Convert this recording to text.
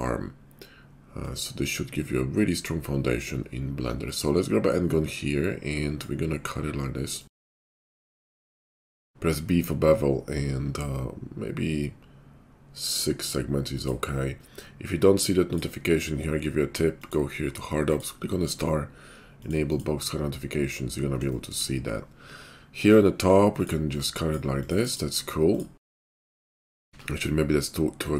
arm. So this should give you a really strong foundation in Blender. So let's grab an end gun here and we're gonna cut it like this. Press B for bevel, and maybe 6 segments is okay. If you don't see that notification here, I'll give you a tip. Go here to Hard Ops, click on the star, enable box cut notifications. You're gonna be able to see that. Here at the top, we can just cut it like this. That's cool. Actually, maybe that's too